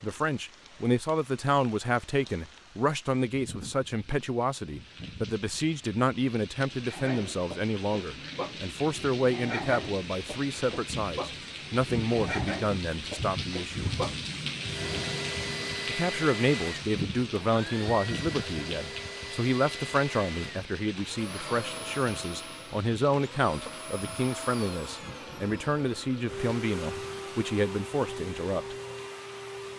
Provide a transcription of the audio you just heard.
The French, when they saw that the town was half taken, rushed on the gates with such impetuosity that the besieged did not even attempt to defend themselves any longer, and forced their way into Capua by 3 separate sides. Nothing more could be done then to stop the issue. The capture of Naples gave the Duke of Valentinois his liberty again, so he left the French army after he had received the fresh assurances on his own account of the king's friendliness, and returned to the siege of Piombino, which he had been forced to interrupt.